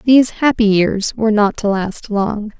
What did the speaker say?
These happy years were not to last long.